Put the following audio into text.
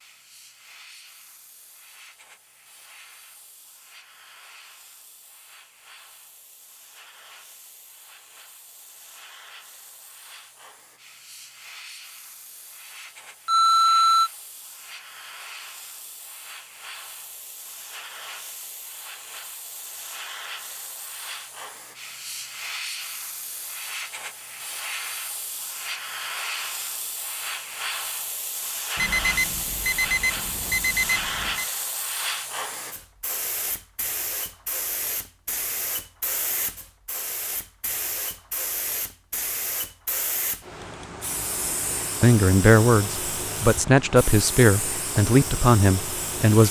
Anger in bare words, but snatched up his spear, and leaped upon him, and was